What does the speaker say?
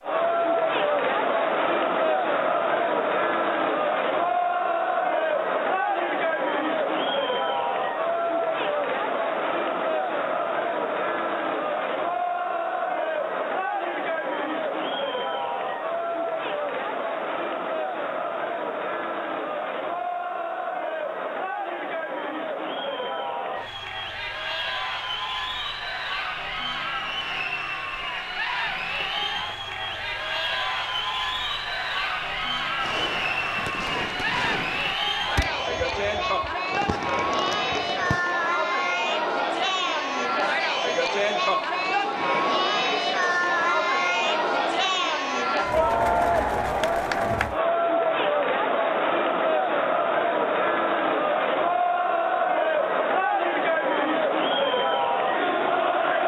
(no speech)